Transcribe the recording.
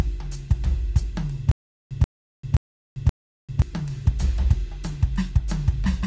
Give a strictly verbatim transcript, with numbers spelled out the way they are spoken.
(no speech)